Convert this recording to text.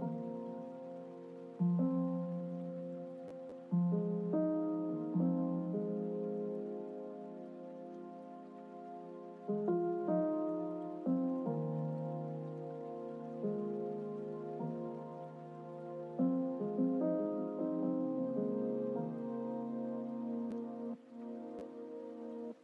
(no speech)